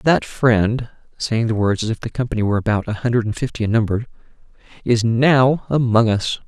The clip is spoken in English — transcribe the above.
That friend, saying the words as if the company were about 150 in number, is now among us.